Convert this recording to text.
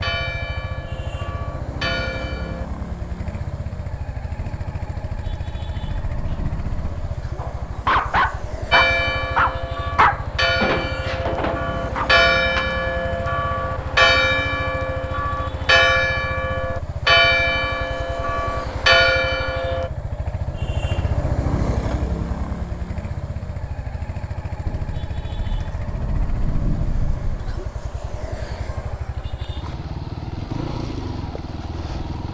(no speech)